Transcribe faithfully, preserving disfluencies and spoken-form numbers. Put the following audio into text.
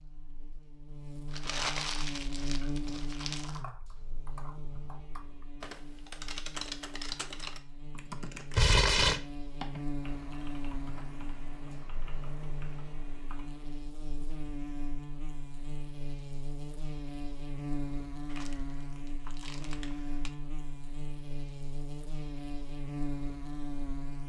(no speech)